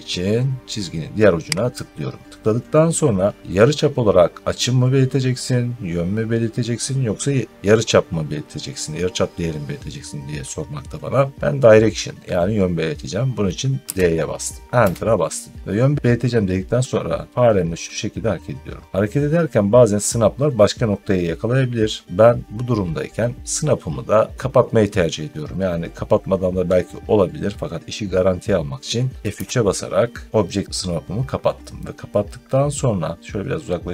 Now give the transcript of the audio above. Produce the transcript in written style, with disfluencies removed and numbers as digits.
için çizginin diğer ucuna tıklıyorum. Tıkladıktan sonra yarıçap olarak açım mı belirteceksin, yön mü belirteceksin yoksa yarıçap mı belirteceksin, yarıçap değerini belirteceksin diye sormakta bana. Ben direction yani yön belirteceğim. Bunun için D'ye bastım. Enter'a bastım. Ve yön belirteceğim dedikten sonra faremle şu şekilde hareket ediyorum. Hareket ederken bazen snaplar başka noktayı yakalayabilir. Ben bu durumdayken snap'ımı da kapatmayı tercih ediyorum. Yani kapatmadan da belki olabilir fakat işi garantiye almak için F3'e basarak object snap'ımı kapattım ve kapattıktan sonra şöyle biraz uzaklaştırayım.